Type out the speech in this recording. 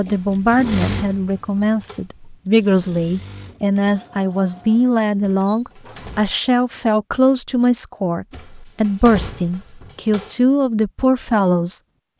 The bombardment had recommenced vigorously, and as I was being led along, a shell fell close to my escort, and bursting, killed 2 of the poor fellows